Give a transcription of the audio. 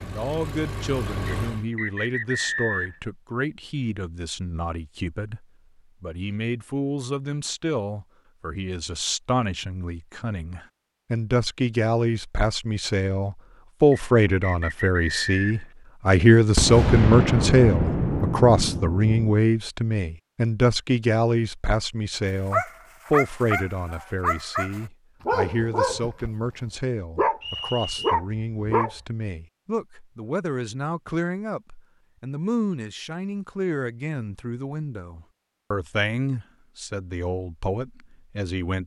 And all good children to whom he related this story took great heed of this naughty Cupid, but he made fools of them still, for he is astonishingly cunning. And dusky galleys past me sail, full freighted on a fairy sea. I hear the silken merchants hail across the ringing waves to me. And dusky galleys past me sail, full freighted on a fairy sea. I hear the silken merchants hail across the ringing waves to me. Look, the weather is now clearing up, and the moon is shining clear again through the window. "Poor thing," said the old poet, as he went